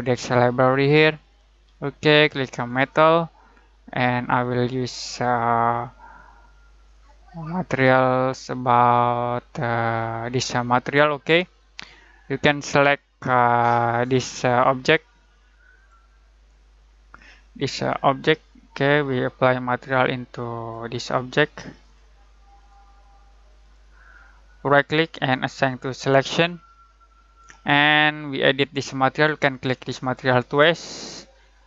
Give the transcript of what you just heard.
the Excel library here. Okay, click on metal, and I will use materials about this material. Okay, you can select this object. Okay, we apply material into this object. Right click and assign to selection, and we edit this material. You can click this material twice